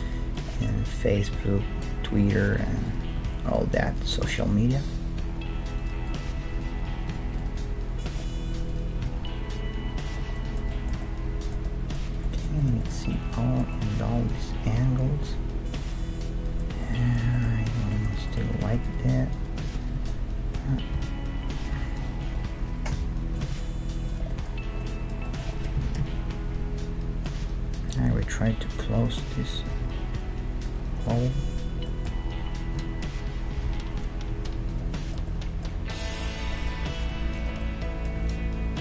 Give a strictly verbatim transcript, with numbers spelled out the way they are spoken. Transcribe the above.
and Facebook, Twitter, and all that social media. Okay, let's see all and all these angles. And I don't still like that. I will try to close this hole.